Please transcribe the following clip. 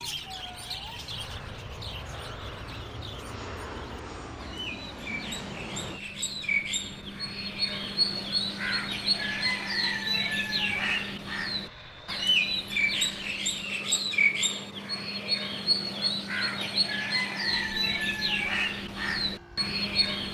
(no speech)